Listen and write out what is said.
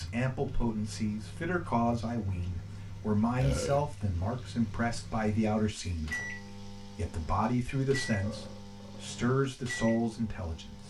ample potencies, fitter cause I ween, were mine self than marks impressed by the outer scene. Yet the body through the sense stirs the soul's intelligence.